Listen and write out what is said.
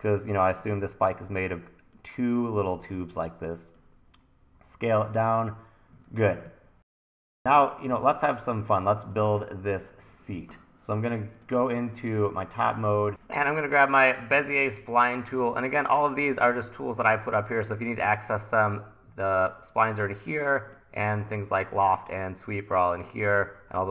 because, you know, I assume this bike is made of 2 little tubes like this. Scale it down. Good. Now, you know, let's have some fun. Let's build this seat. So I'm going to go into my top mode, and I'm going to grab my Bezier spline tool. And again, all of these are just tools that I put up here, so if you need to access them, the splines are in here, and things like loft and sweep are all in here, and all